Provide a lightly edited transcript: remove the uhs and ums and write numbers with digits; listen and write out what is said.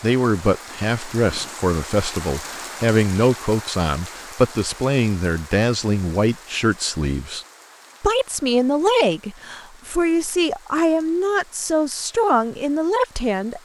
They were but half-dressed for the festival, having no coats on, but displaying their dazzling white shirt-sleeves. "Bites me in the leg, for you see I am not so strong in the left hand